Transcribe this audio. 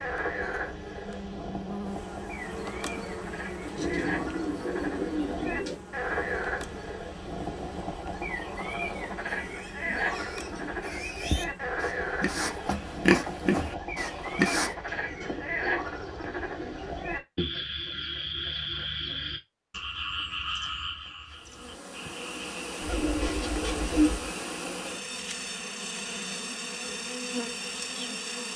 (no speech)